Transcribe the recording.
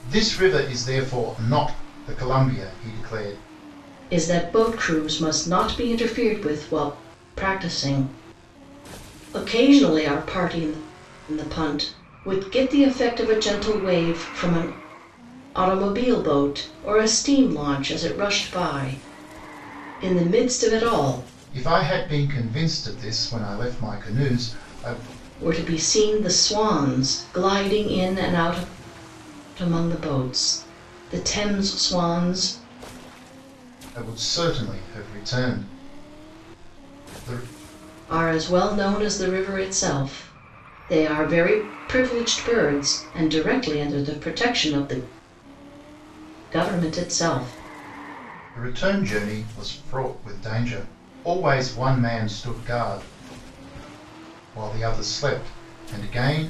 This river is therefore not the Columbia, he declared. Is that boat crews must not be interfered with while practicing. Occasionally our party in the punt would get the effect of a gentle wave from an automobile boat or a steam launch as it rushed by. In the midst of it all, if I had been convinced of this when I left my canoes, were to be seen the swans gliding in and out among the boats, the Thames swans, I would certainly have returned. Are as well known as the river itself. They are very privileged birds and directly under the protection of the government itself. The return journey was fraught with danger. Always one man stood guard while the others slept, and again